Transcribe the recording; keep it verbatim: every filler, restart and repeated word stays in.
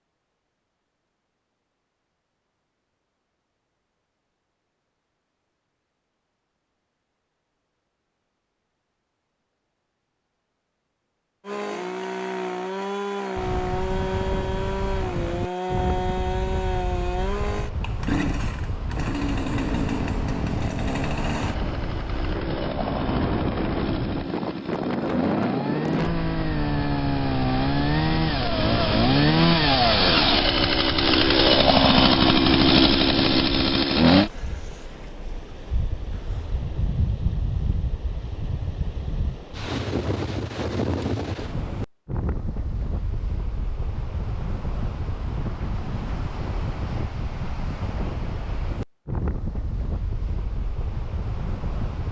(no speech)